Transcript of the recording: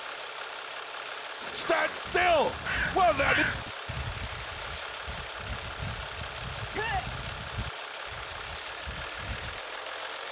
Stand still! Well then...